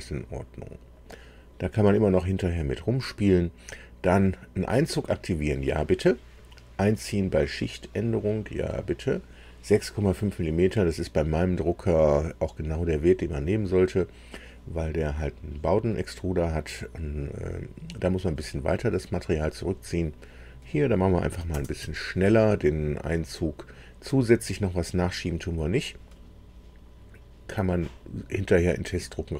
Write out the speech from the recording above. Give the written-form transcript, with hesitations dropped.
ist in Ordnung. Da kann man immer noch hinterher mit rumspielen. Dann einen Einzug aktivieren, ja bitte. Einziehen bei Schichtänderung, ja bitte. 6,5 mm, das ist bei meinem Drucker auch genau der Wert, den man nehmen sollte, weil der halt einen Bowden-Extruder hat. Und, da muss man ein bisschen weiter das Material zurückziehen. Hier, da machen wir einfach mal ein bisschen schneller den Einzug. Zusätzlich noch was nachschieben tun wir nicht. Kann man hinterher in Testdrucken